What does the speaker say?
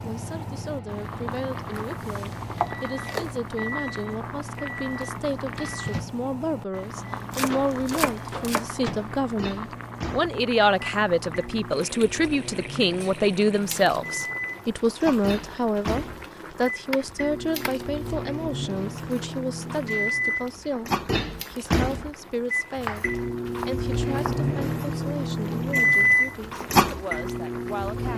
When such disorder prevailed in Wicklow, it is easy to imagine what must have been the state of districts more barbarous and more remote from the seat of government. One idiotic habit of the people is to attribute to the king what they do themselves. It was rumored, however, that he was tortured by painful emotions which he was studious to conceal. His health and spirits failed, and he tried to find consolation in religious duties. It was that while a